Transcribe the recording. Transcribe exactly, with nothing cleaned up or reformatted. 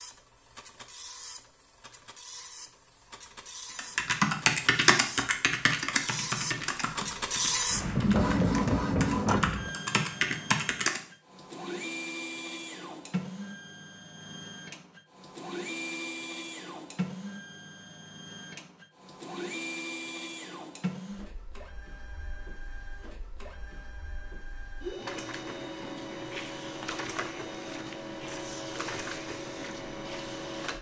(no speech)